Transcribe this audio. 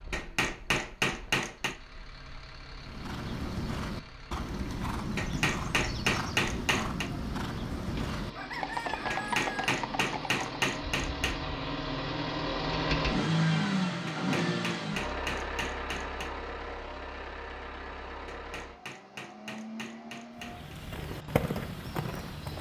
(no speech)